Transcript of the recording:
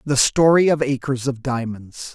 The Story of Acres of Diamonds.